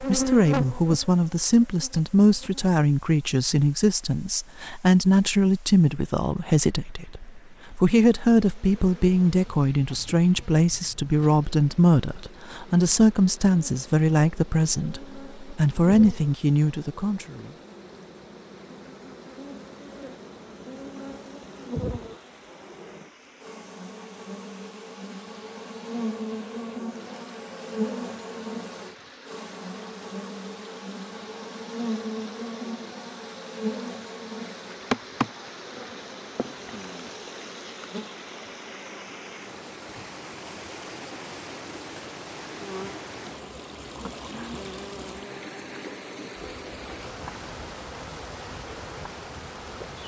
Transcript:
Mr. Abel, who was one of the simplest and most retiring creatures in existence, and naturally timid withal, hesitated, for he had heard of people being decoyed into strange places to be robbed and murdered, under circumstances very like the present, and for anything he knew to the contrary.